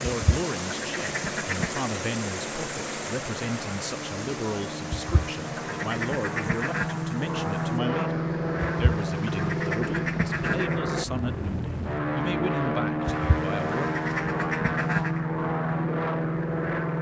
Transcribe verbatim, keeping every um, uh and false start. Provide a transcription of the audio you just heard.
Lord Loring's cheque in Father Benwell's pocket, representing such a liberal subscription that my lord was reluctant to mention it to my lady. There was the reading of the riddle, as plain as the sun at noonday. You may win him back to you by a word.